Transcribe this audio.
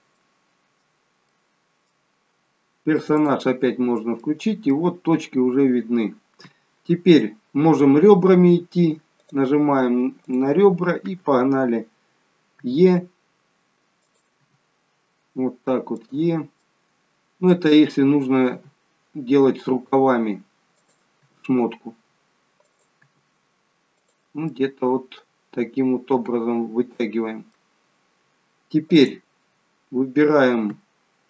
Персонаж опять можно включить. И вот точки уже видны. Теперь можем ребрами идти. Нажимаем на ребра и погнали. Е. Вот так вот Е. Ну это если нужно делать с рукавами шмотку. Ну где-то вот таким вот образом вытягиваем. Теперь выбираем